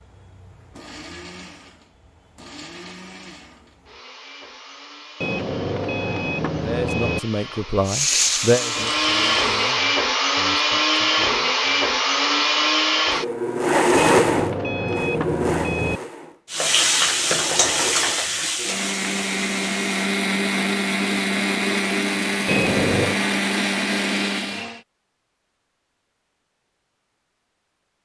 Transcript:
There's not to make reply. There's not to